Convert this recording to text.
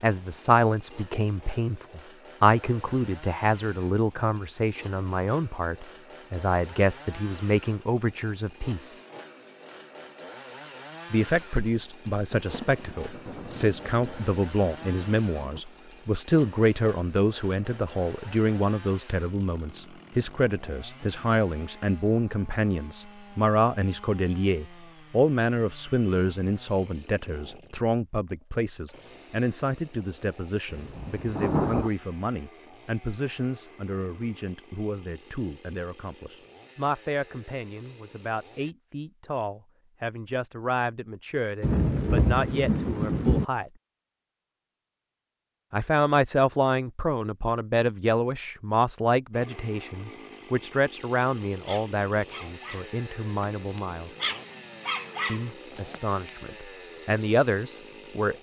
As the silence became painful, I concluded to hazard a little conversation on my own part, as I had guessed that he was making overtures of peace. The effect produced by such a spectacle, says Count de Vaublanc in his memoirs, was still greater on those who entered the hall during one of those terrible moments. His creditors, his hirelings and boon companions, Marat and his Cordeliers, all manner of swindlers and insolvent debtors, thronged public places and incited to this deposition because they were hungry for money and positions under a regent who was their tool and their accomplice. My fair companion was about 8 feet tall, having just arrived at maturity, but not yet to her full height. I found myself lying prone upon a bed of yellowish, moss-like vegetation, which stretched around me in all directions for interminable miles. Astonishment, and the others were